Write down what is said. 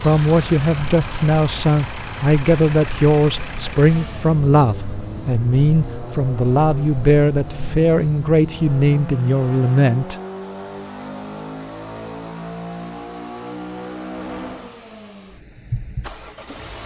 From what you have just now sung, I gather that yours spring from love. I mean, from the love you bear that fair ingrate you named in your lament.